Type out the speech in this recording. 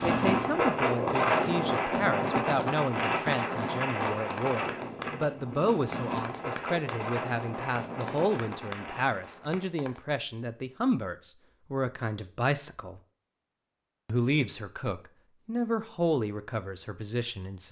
They say some people went through the siege of Paris without knowing that France and Germany were at war. But the Beau Whistle-Aunt is credited with having passed the whole winter in Paris under the impression that the Humberts were a kind of bicycle. Who leaves her cook, never wholly recovers her position in society.